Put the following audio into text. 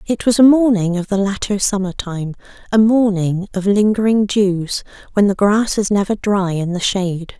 It was a morning of the latter summer-time, a morning of lingering dews, when the grass is never dry in the shade.